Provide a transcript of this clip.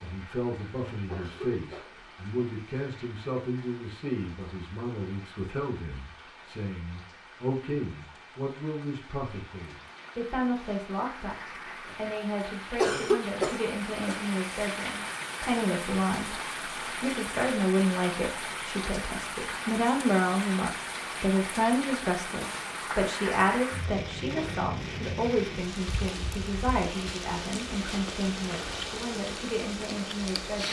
and he fell to buffeting his face, and would to cast himself into the sea, but his Mamelukes withheld him, saying, O king, what will this prophet do? They found the place locked up, and they had to break the window to get into Antonia's bedroom. Penny was alarmed. Mrs. Gardiner wouldn't like it, she protested. Madame Laurel remarked that her friend was restless, but she added that she herself had always been consumed with the desire to visit Athens and Constantinople. The window to get into Antonia's bedroom.